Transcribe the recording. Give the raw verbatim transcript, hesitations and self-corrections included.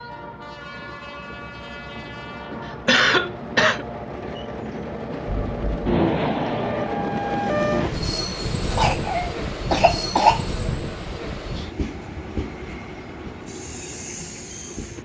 (no speech)